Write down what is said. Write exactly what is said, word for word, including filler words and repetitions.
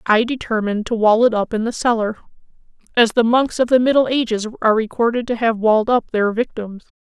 I determined to wall it up in the cellar, as the monks of the Middle Ages are recorded to have walled up their victims.